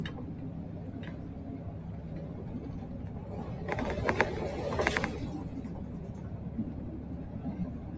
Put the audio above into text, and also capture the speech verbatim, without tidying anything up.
(no speech)